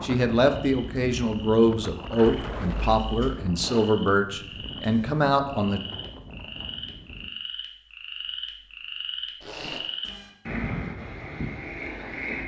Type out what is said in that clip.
She had left the occasional groves of oak and poplar and silver birch and come out on the